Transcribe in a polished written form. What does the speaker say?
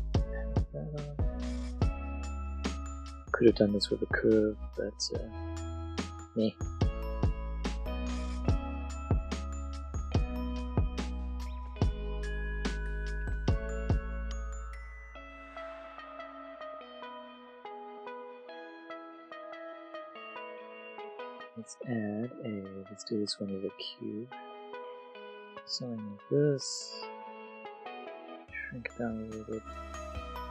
Could have done this with a curve, but meh. Let's do this one with a cube. Something like this. Shrink it down a little bit.